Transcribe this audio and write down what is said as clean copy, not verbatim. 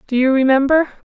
Do you remember?